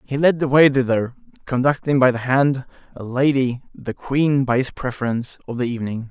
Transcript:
He led the way thither, conducting by the hand a lady, the queen by his preference of the evening.